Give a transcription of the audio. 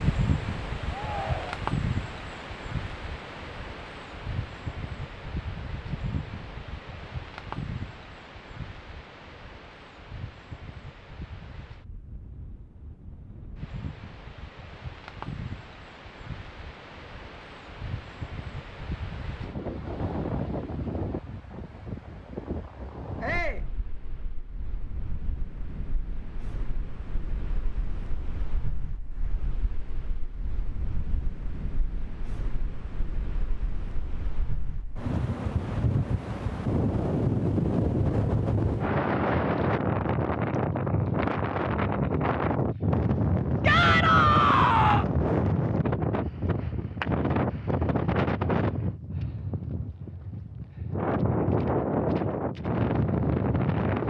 (no speech)